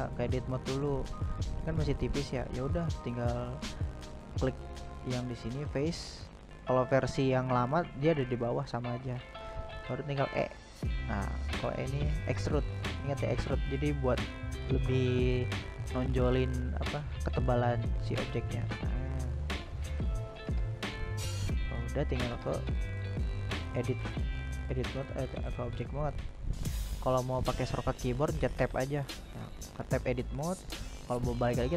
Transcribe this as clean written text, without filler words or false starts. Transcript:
kayak edit mode dulu kan masih tipis ya. Ya udah tinggal klik yang di sini face. Kalau versi yang lama dia ada di bawah sama aja, baru tinggal E. Nah kalau ini extrude, ingat ya extrude, jadi buat lebih nonjolin apa ketebalan si objeknya. Udah tinggal ke edit mode atau object mode. Kalau mau pakai shortcut keyboard tab aja, nah, ke tab edit mode. Kalau mau balik lagi